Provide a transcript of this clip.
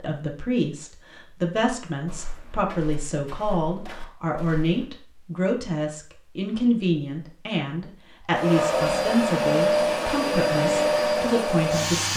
of the priest. The vestments, properly so called, are ornate, grotesque, inconvenient, and, at least ostensibly, comfortless to the point of despair.